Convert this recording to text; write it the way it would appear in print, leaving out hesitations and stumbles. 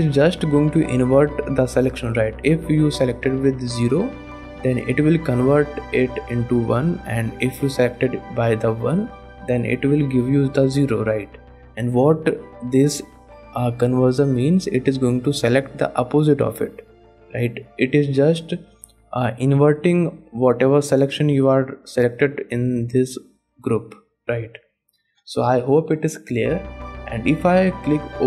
just going to invert the selection, right? If you selected with 0, then it will convert it into 1, and if you selected by the 1, then it will give you the 0, right? And what this conversion means, it is going to select the opposite of it, right? It is just inverting whatever selection you are selected in this group, right? So I hope it is clear. And if I click